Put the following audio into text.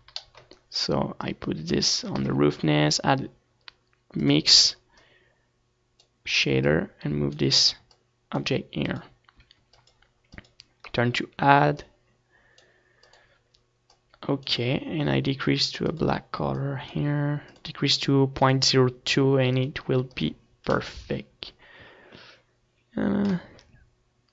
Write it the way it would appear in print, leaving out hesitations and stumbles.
So I put this on the roughness, add mix shader, and move this object here. Turn to add. Okay, and I decrease to a black color here, decrease to 0.02, and it will be perfect.